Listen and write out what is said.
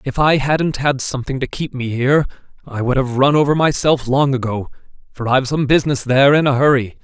If I hadn't had something to keep me here, I would have run over myself long ago, for I've some business there in a hurry.